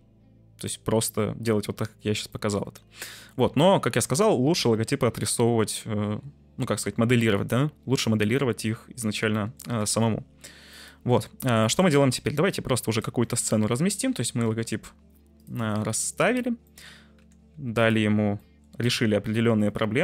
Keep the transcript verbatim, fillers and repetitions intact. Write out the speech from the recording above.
То есть просто делать вот так, как я сейчас показал это. Вот, но, как я сказал, лучше логотипы отрисовывать, ну, как сказать, моделировать, да? Лучше моделировать их изначально самому. Вот, что мы делаем теперь? Давайте просто уже какую-то сцену разместим. То есть мы логотип расставили, дали ему, решили определенные проблемы.